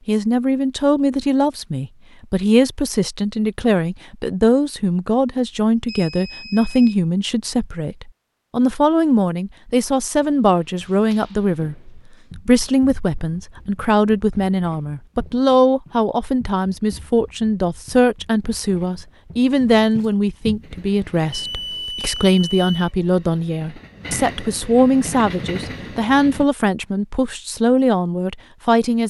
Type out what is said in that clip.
He has never even told me that he loves me, but he is persistent in declaring that those whom God has joined together nothing human should separate. On the following morning they saw 7 barges rowing up the river, bristling with weapons and crowded with men in armour. But lo, how oftentimes misfortune doth search and pursue us, even then when we think to be at rest, exclaims the unhappy Laudonnière. Set with swarming savages, the handful of Frenchmen pushed slowly onward, fighting as